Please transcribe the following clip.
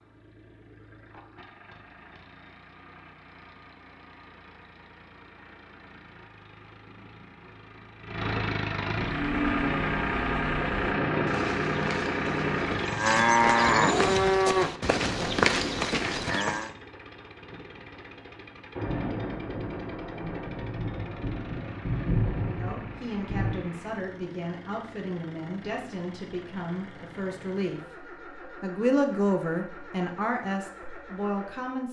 He and Captain Sutter began outfitting the men destined to become the First Relief. Aguila Glover and R.S. Boyle Common